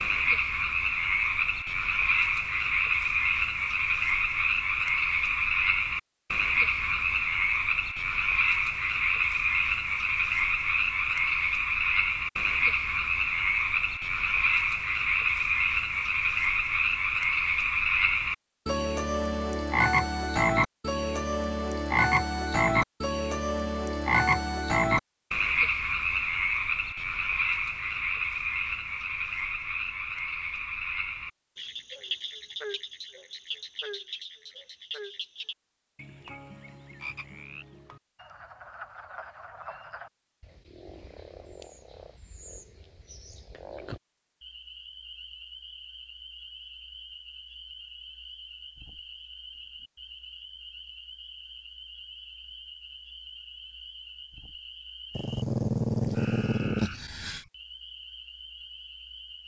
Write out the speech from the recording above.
(no speech)